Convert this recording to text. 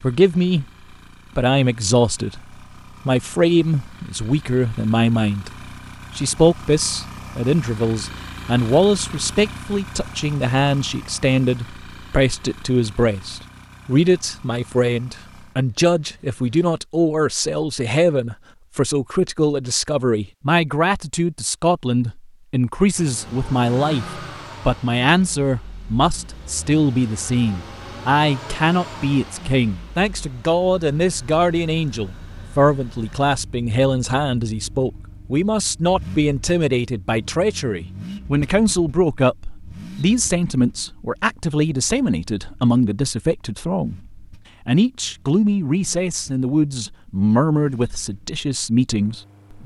Forgive me, but I am exhausted. My frame is weaker than my mind." She spoke this at intervals, and Wallace, respectfully touching the hand she extended, pressed it to his breast. "Read it, my friend, and judge if we do not owe ourselves to heaven for so critical a discovery. My gratitude to Scotland increases with my life, but my answer must still be the same. I cannot be its king. Thanks to God and this guardian angel," fervently clasping Helen's hand as he spoke. "We must not be intimidated by treachery." When the council broke up, these sentiments were actively disseminated among the disaffected throng, and each gloomy recess in the woods murmured with seditious meetings.